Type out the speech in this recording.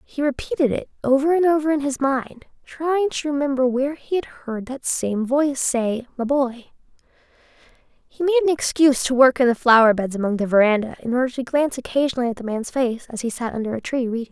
He repeated it over and over in his mind, trying to remember where he had heard that same voice say, "my boy." He made an excuse to work in the flower beds among the veranda in order to glance occasionally at the man's face as he sat under a tree reading.